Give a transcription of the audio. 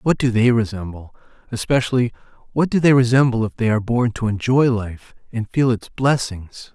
What do they resemble? Especially, what do they resemble if they are born to enjoy life and feel its blessings?